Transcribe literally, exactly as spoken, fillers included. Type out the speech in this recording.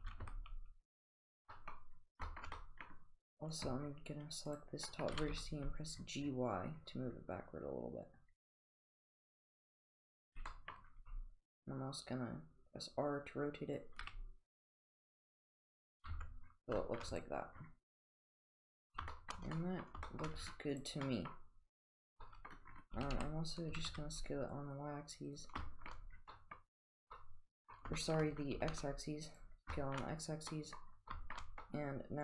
Also, I'm gonna select this top vertex and press G Y to move it backward a little bit. I'm also gonna press R to rotate it, so it looks like that. And that looks good to me. Um, I'm also just gonna scale it on the y-axis, or sorry, the x-axis. Scale on the x-axis, and now